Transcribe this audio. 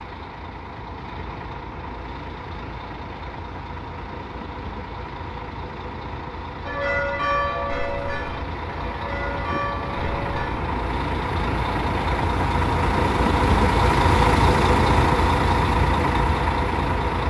(no speech)